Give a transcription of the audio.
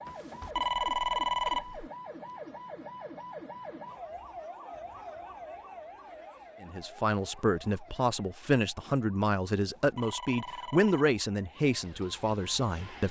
His final spurt, and if possible finish the 100 miles at his utmost speed, win the race, and then hasten to his father's side.